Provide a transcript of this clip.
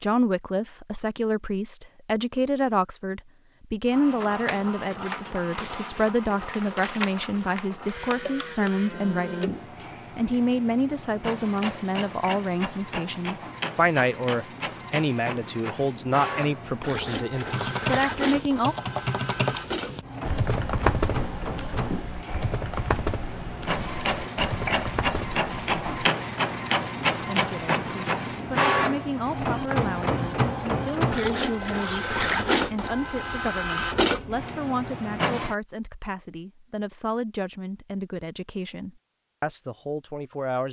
John Wycliffe, a secular priest, educated at Oxford, began in the latter end of Edward III to spread the doctrine of Reformation by his discourses, sermons, and writings, and he made many disciples amongst men of all ranks and stations. Finite, or any magnitude, holds not any proportion to infinite. But after making all... proper allowances, he still appears to have been a weak prig, and unfit for government, less for want of natural parts and capacity, than of solid judgment and a good education. Passed the whole 24 hours